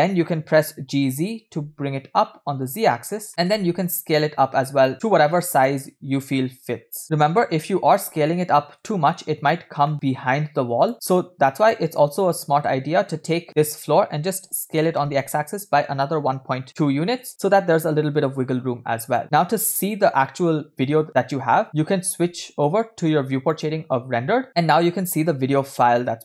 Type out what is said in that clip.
and you can press GZ to bring it up on the Z axis, and then you can scale it up as well to whatever size you feel fits. Remember, if you are scaling it up too much, it might come behind the wall. So that's why it's also a smart idea to take this floor and just scale it on the x-axis by another 1.2 units so that there's a little bit of wiggle room as well. Now to see the actual video that you have, you can switch over to your viewport shading of rendered, and now you can see the video file that's